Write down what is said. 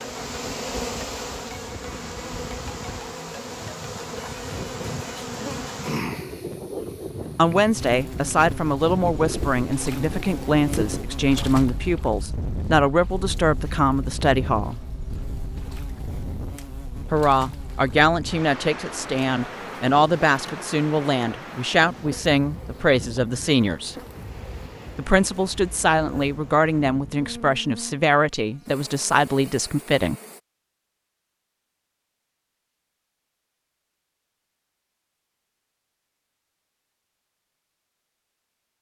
On Wednesday, aside from a little more whispering and significant glances exchanged among the pupils, not a ripple disturbed the calm of the study hall. Hurrah! Our gallant team now takes its stand, and all the baskets soon will land. We shout, we sing, the praises of the seniors. The principal stood silently, regarding them with an expression of severity that was decidedly discomfiting.